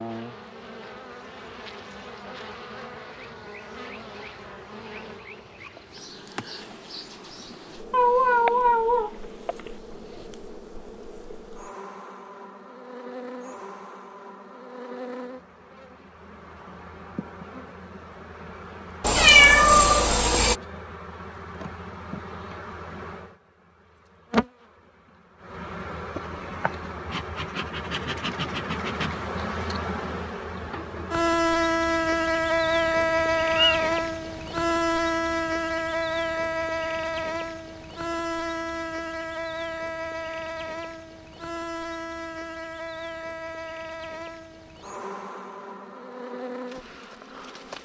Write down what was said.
(no speech)